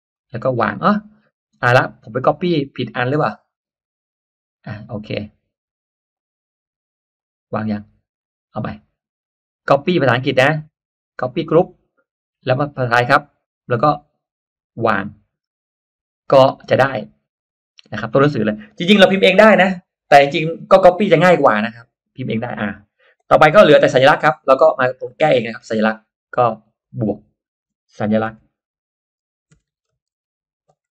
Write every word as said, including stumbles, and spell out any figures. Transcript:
แล้วก็วางอ๋อตายละผมไป copy ผิดอันหรือเปล่าอ่ะโอเควางยังเอาใหม่ copy ภาษาอังกฤษนะ copy group แล้วมาภาษาไทยครับแล้วก็วางก็จะได้นะครับตัวหนังสือเลยจริงๆเราพิมพ์เองได้นะแต่จริงก็ copy จะง่ายกว่านะครับพิมพ์เองได้อ่าต่อไปก็เหลือแต่สัญลักษณ์ครับแล้วก็มาตรงแก้เองนะครับสัญลักษณ์ก็บวกสัญลักษณ์